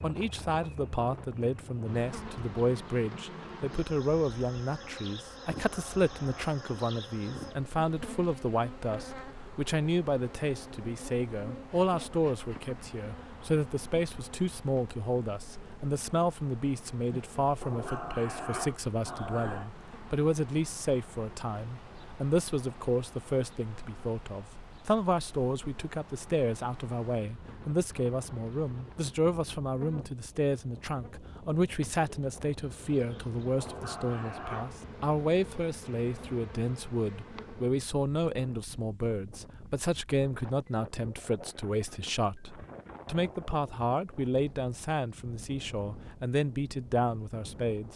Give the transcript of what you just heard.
On each side of the path that led from the nest to the boys' bridge, they put a row of young nut trees. I cut a slit in the trunk of one of these, and found it full of the white dust, which I knew by the taste to be sago. All our stores were kept here, so that the space was too small to hold us, and the smell from the beasts made it far from a fit place for 6 of us to dwell in. But it was at least safe for a time, and this was of course the first thing to be thought of. Some of our stores we took up the stairs out of our way, and this gave us more room. This drove us from our room to the stairs in the trunk, on which we sat in a state of fear till the worst of the storm was past. Our way first lay through a dense wood, where we saw no end of small birds, but such game could not now tempt Fritz to waste his shot. To make the path hard, we laid down sand from the seashore, and then beat it down with our spades.